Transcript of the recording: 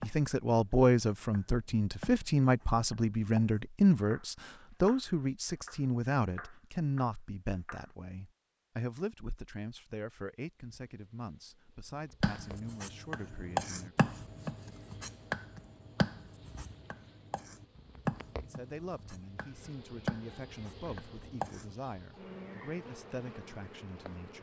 He thinks that while boys of from 13 to 15 might possibly be rendered inverts, those who reach 16 without it cannot be bent that way. I have lived with the tramps there for 8 consecutive months, besides passing numerous shorter periods in their company. He said they loved him, and he seemed to return the affection of both with equal desire, a great aesthetic attraction to nature.